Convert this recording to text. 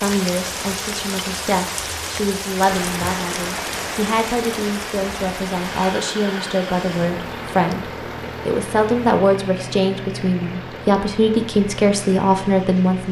coming years, as Sister Mother's death, she was loving and that-happy. He had tried to use feelings to represent all that she understood by the word friend. It was seldom that words were exchanged between them. The opportunity came scarcely oftener than once in